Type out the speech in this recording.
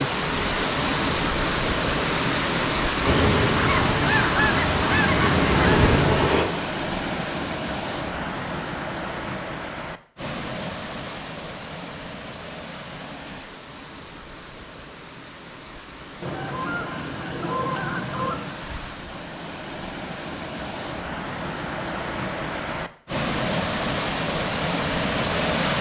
(no speech)